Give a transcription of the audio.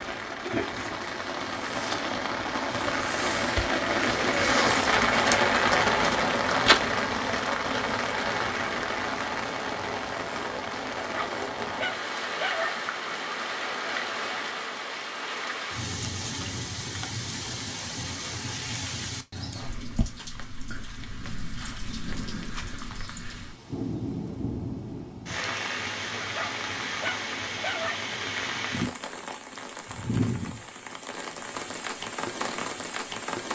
(no speech)